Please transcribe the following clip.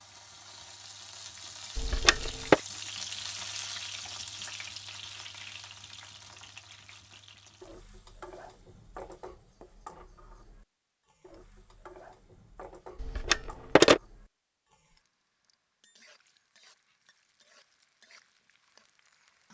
(no speech)